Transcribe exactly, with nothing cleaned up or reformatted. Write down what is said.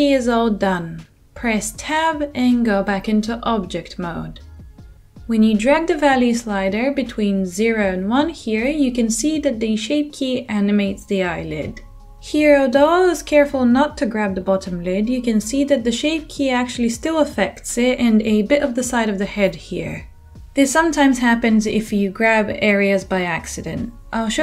is all done. Press Tab and go back into object mode. When you drag the value slider between zero and one here, you can see that the shape key animates the eyelid. Here, although I was careful not to grab the bottom lid, you can see that the shape key actually still affects it and a bit of the side of the head here. This sometimes happens if you grab areas by accident. I'll show